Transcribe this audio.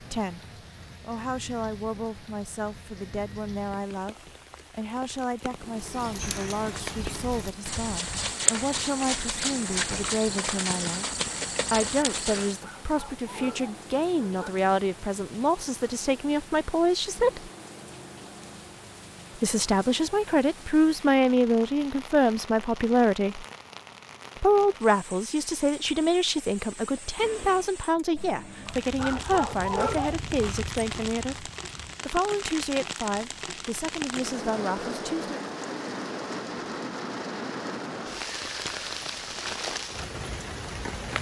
10. Oh, how shall I warble myself for the dead one there I love? And how shall I deck my song to the large sweet soul that is gone? And what shall my perfume be for the grave of him I love? I joke, but it is the prospect of future gain, not the reality of present losses, that has taken me off my poise, she said. This establishes my credit, proves my amiability, and confirms my popularity. Poor old Raffles used to say that she diminished his income a good £10,000 a year by getting in her fine work ahead of his, explained Henrietta. The following Tuesday at 5, the second of Mrs. Van Raffles' Tuesday.